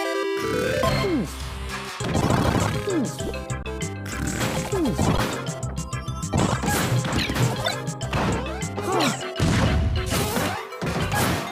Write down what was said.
(no speech)